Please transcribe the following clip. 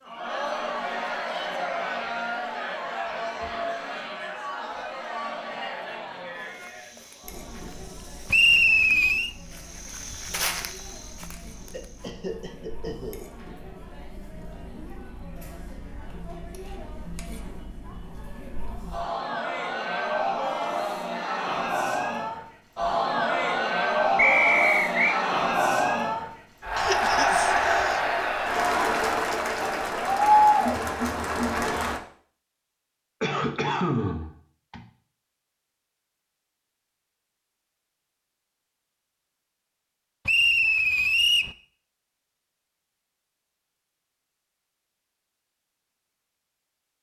(no speech)